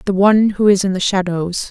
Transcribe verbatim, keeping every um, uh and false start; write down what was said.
the one who is in the shadows.